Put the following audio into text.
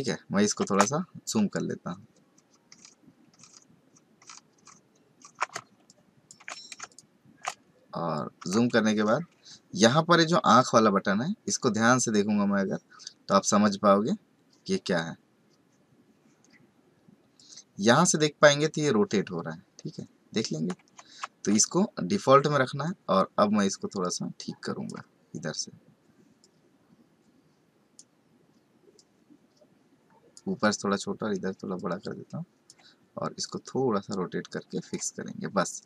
ठीक है, मैं इसको थोड़ा सा जूम कर लेता हूँ। और जूम करने के बाद यहाँ पर जो आँख वाला बटन है इसको ध्यान से देखूंगा मैं अगर, तो आप समझ पाओगे कि ये क्या है। यहाँ से देख पाएंगे तो ये रोटेट हो रहा है, ठीक है, देख लेंगे। तो इसको डिफ़ॉल्ट में रखना है और अब मैं इसको थोड़ा सा ठीक करूँगा इधर से, ऊपर से थोड़ा छोटा और इधर थोड़ा बड़ा कर देता हूँ और इसको थोड़ा सा रोटेट करके फिक्स करेंगे बस।